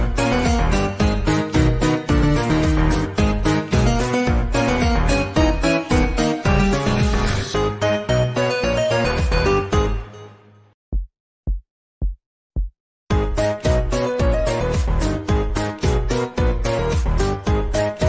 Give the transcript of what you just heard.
(no speech)